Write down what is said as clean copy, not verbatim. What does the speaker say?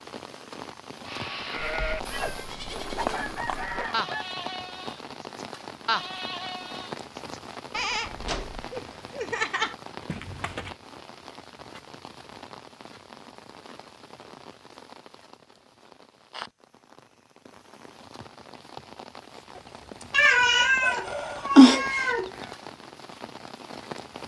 (no speech)